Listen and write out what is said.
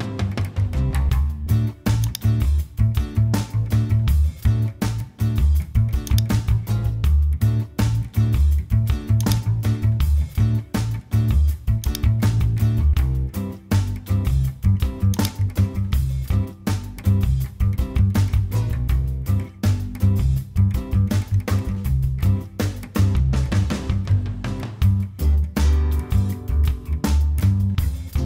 (no speech)